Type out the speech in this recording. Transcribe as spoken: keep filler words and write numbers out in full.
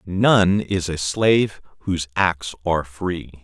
None is a slave whose acts are free.